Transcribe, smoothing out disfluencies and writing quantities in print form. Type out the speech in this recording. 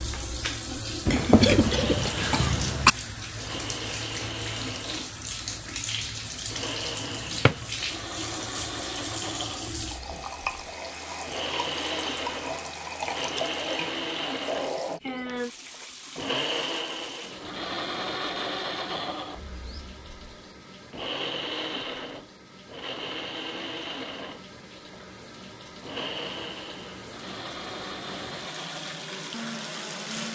(no speech)